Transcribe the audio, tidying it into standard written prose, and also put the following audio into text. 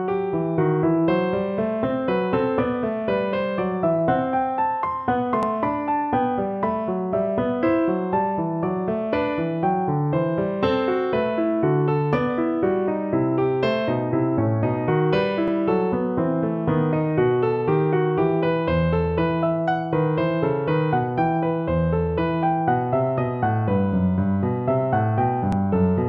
(no speech)